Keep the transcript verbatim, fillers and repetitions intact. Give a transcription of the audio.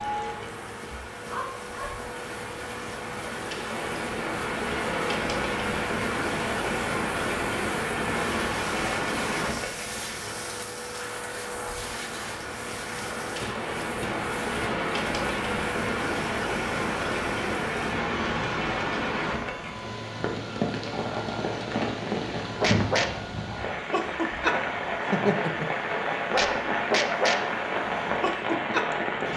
(no speech)